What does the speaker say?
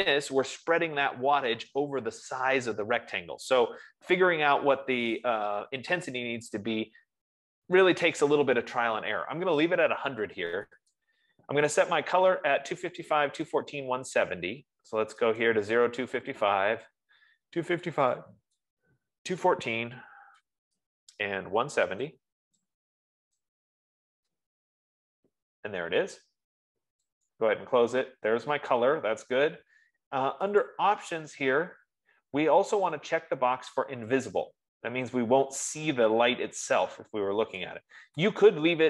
this, we're spreading that wattage over the size of the rectangle. So figuring out what the intensity needs to be really takes a little bit of trial and error. I'm going to leave it at 100 here. I'm going to set my color at 255, 214, 170. So let's go here to 0, 255, 255, 214, and 170. And there it is. Go ahead and close it. There's my color. That's good. Under options here, we also want to check the box for invisible. That means we won't see the light itself if we were looking at it. You could leave it